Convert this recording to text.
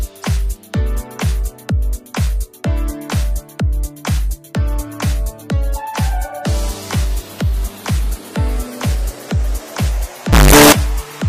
(no speech)